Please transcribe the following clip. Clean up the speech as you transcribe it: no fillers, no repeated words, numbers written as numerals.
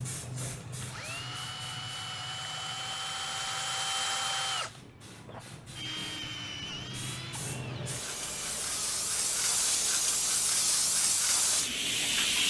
(no speech)